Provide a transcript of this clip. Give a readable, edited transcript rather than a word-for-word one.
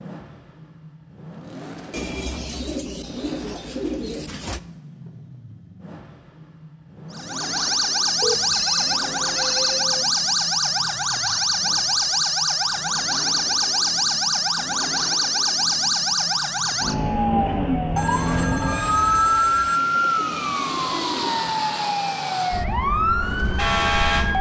(no speech)